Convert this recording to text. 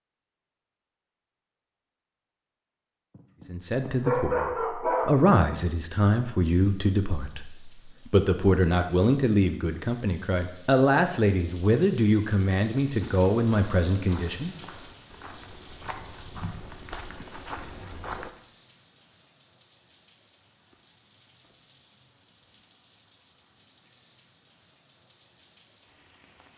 And said to the porter, "Arise, it is time for you to depart." But the porter, not willing to leave good company, cried, "Alas, ladies, whither do you command me to go in my present condition?"